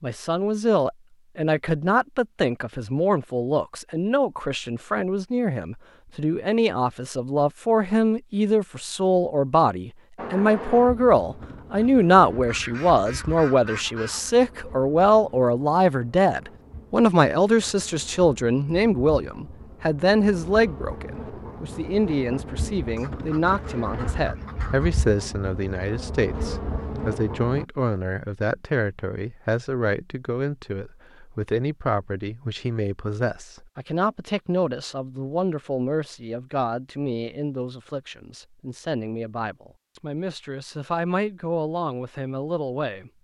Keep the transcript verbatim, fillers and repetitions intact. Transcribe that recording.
My son was ill, and I could not but think of his mournful looks, and no Christian friend was near him, to do any office of love for him, either for soul or body. And my poor girl, I knew not where she was, nor whether she was sick, or well, or alive, or dead. One of my elder sister's children, named William, had then his leg broken, which the Indians perceiving, they knocked him on his head. Every citizen of the United States, as a joint owner of that territory, has the right to go into it with any property which he may possess. I cannot but take notice of the wonderful mercy of God to me in those afflictions, in sending me a Bible. My mistress, if I might go along with him a little way,